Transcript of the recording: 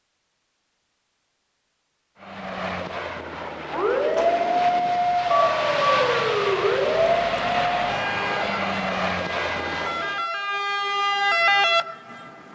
(no speech)